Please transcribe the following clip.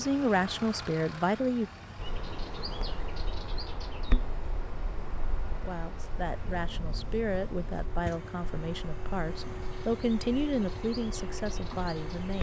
Using a rational spirit vitally... Whilst that rational spirit, with that vital conformation of parts, though continued in the fleeting success of body, remains